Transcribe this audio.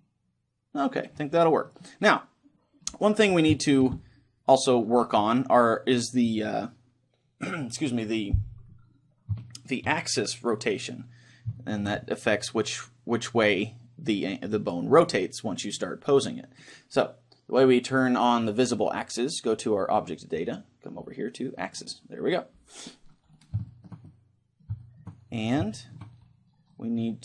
Okay, I think that'll work. Now, one thing we need to also work on is the excuse me, the axis rotation, and that affects which way the bone rotates once you start posing it. So the way we turn on the visible axis, go to our object data, come over here to axis. There we go. And we need